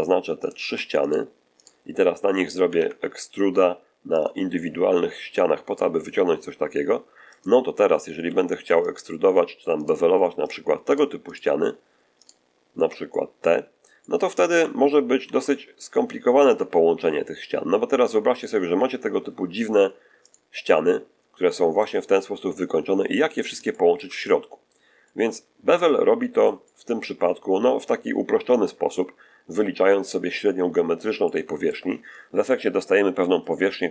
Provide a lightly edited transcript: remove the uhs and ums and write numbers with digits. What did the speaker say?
Zaznaczę te 3 ściany i teraz na nich zrobię ekstruda na indywidualnych ścianach po to, aby wyciągnąć coś takiego. No to teraz, jeżeli będę chciał ekstrudować czy tam bewelować na przykład tego typu ściany, na przykład te, no to wtedy może być dosyć skomplikowane to połączenie tych ścian. No bo teraz wyobraźcie sobie, że macie tego typu dziwne ściany, które są właśnie w ten sposób wykończone i jak je wszystkie połączyć w środku. Więc bevel robi to w tym przypadku w taki uproszczony sposób, wyliczając sobie średnią geometryczną tej powierzchni. W efekcie dostajemy pewną powierzchnię,